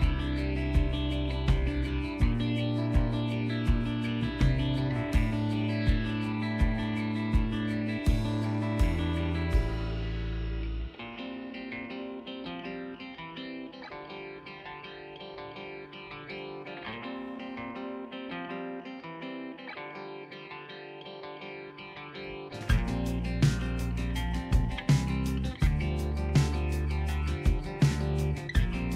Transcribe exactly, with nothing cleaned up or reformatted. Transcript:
(no speech)